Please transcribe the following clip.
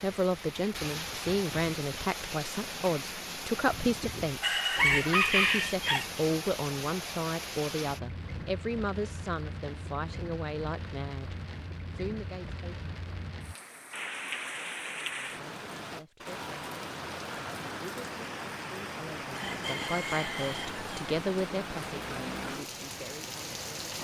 Several of the gentlemen, seeing Brandon attacked by such odds, took up his defence, and within 20 seconds all were on one side or the other, every mother's son of them fighting away like mad. Soon the gates opened. Led by Bradhurst, together with their passage.